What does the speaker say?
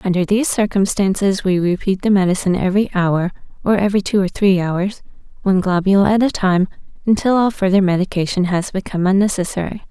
Under these circumstances, we repeat the medicine every hour or every 2 or 3 hours, 1 globule at a time, until all further medication has become unnecessary.